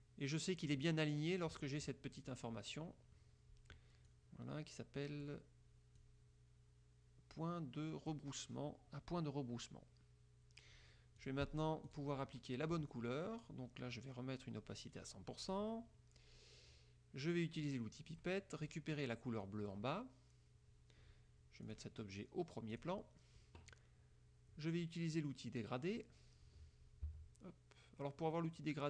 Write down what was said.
Et je sais qu'il est bien aligné lorsque j'ai cette petite information, voilà, qui s'appelle point de rebroussement à point de rebroussement. Je vais maintenant pouvoir appliquer la bonne couleur. Donc là, je vais remettre une opacité à 100%. Je vais utiliser l'outil pipette, récupérer la couleur bleue en bas. Je vais mettre cet objet au premier plan. Je vais utiliser l'outil dégradé. Hop. Alors pour avoir l'outil dégradé,